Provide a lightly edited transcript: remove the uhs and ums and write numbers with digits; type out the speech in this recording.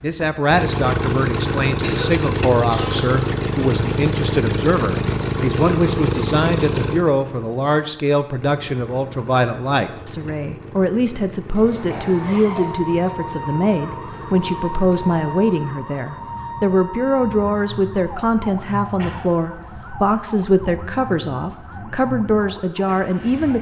This apparatus, Dr. Bird explained to the Signal Corps officer, who was an interested observer, is one which was designed at the Bureau for the large-scale production of ultraviolet light. Array, or at least had supposed it to have yielded to the efforts of the maid when she proposed my awaiting her there. There were bureau drawers with their contents half on the floor, boxes with their covers off, cupboard doors ajar, and even the